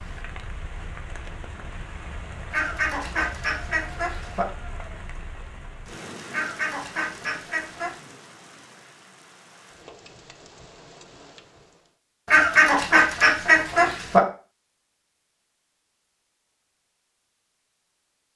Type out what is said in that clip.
(no speech)